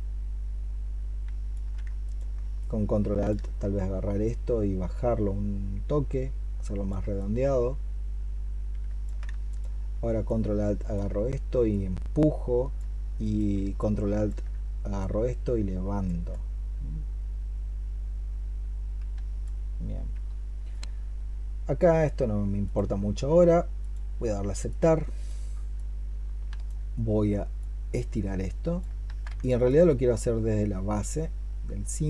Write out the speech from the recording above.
Con control alt tal vez agarrar esto y bajarlo un toque, hacerlo más redondeado. Ahora control alt agarro esto y empujo, y control alt agarro esto y levanto. Bien. Acá esto no me importa mucho ahora. Voy a darle a aceptar. Voy a estirar esto. Y en realidad lo quiero hacer desde la base del 5.